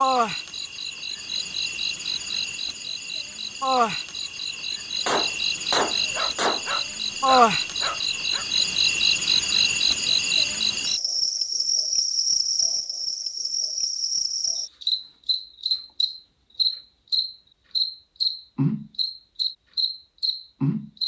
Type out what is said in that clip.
Oh, oh, oh.